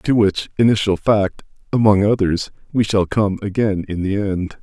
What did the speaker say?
to which initial fact, among others, we shall come again in the end.